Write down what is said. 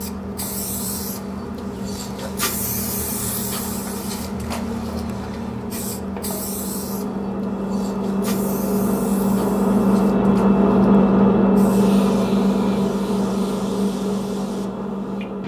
(no speech)